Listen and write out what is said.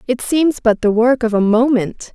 It seems but the work of a moment.